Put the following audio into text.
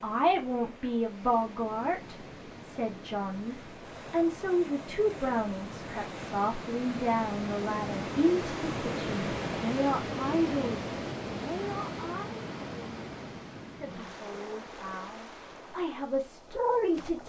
"I won't be a boggart," said Johnny, and so the two brownies crept softly down the ladder into the kitchen. "May I, though? May I?" said the Holy Cow. "I have a story to